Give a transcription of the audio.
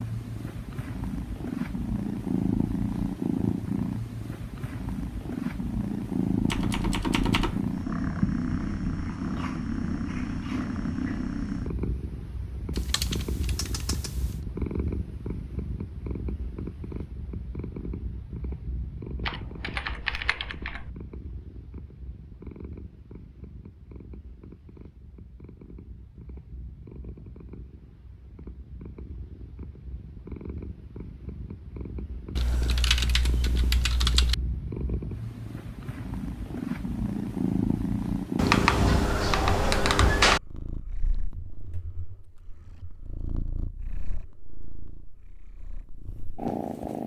(no speech)